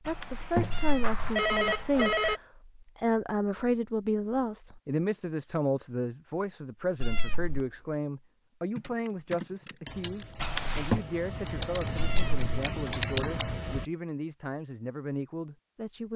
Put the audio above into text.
That's the first time I've been called a saint, and I'm afraid it will be the last. In the midst of this tumult, the voice of the president preferred to exclaim, "Are you playing with justice, accused? And do you dare set your fellow citizens an example of disorder, which even in these times has never been equaled?" That you